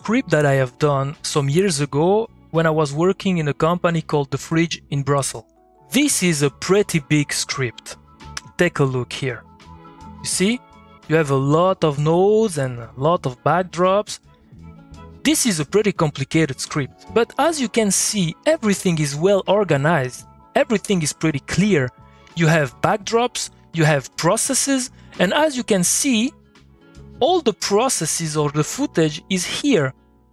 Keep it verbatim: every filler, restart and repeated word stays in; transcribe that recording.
script that I have done some years ago when I was working in a company called The Fridge in Brussels. This is a pretty big script. Take a look here. You see, you have a lot of nodes and a lot of backdrops. This is a pretty complicated script, but as you can see, everything is well organized. Everything is pretty clear. You have backdrops, you have processes, and as you can see, all the processes or the footage is here.